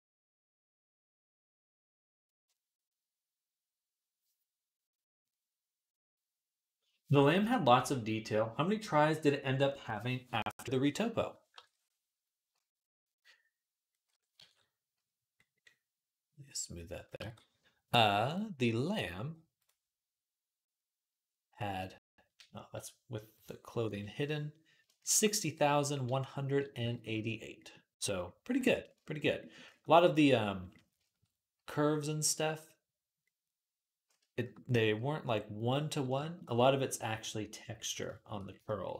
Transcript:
The lamb had lots of detail. How many tries did it end up having after the retopo? Smooth that there. The lamb had, that's with the clothing hidden, 60,188. So pretty good, pretty good. A lot of the curves and stuff, they weren't like 1-to-1. A lot of it's actually texture on the curls.